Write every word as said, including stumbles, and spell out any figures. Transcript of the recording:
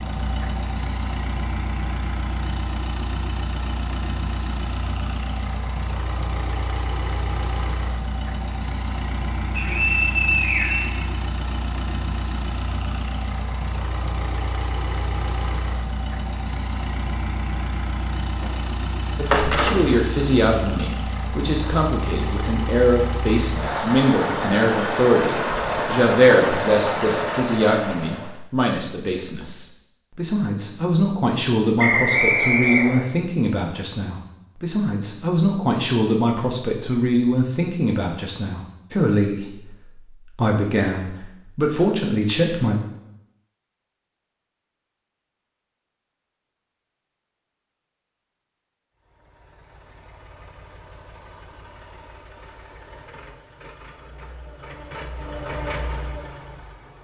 Peculiar physiognomy, which is complicated with an air of baseness mingled with an air of authority. Javert possessed this physiognomy minus the baseness. Besides, I was not quite sure that my prospects were really worth thinking about just now. Besides, I was not quite sure that my prospects were really worth thinking about just now. Surely, I began, but fortunately checked myself.